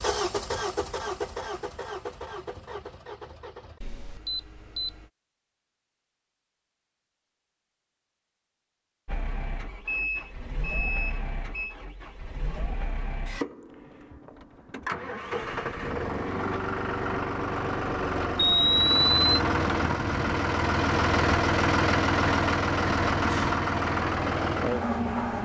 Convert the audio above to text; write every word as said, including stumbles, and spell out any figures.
(no speech)